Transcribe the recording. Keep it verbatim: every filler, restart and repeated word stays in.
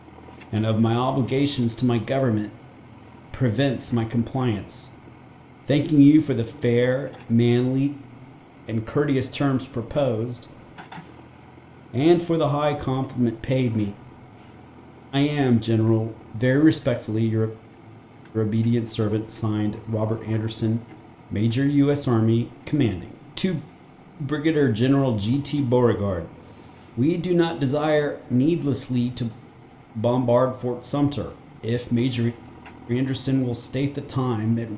and of my obligations to my government prevents my compliance. Thanking you for the fair, manly, and courteous terms proposed, and for the high compliment paid me, I am, General, very respectfully, your, your obedient servant, signed Robert Anderson, Major U S Army, commanding. To Brigadier General G T Beauregard, we do not desire needlessly to bombard Fort Sumter. If Major Anderson will state the time at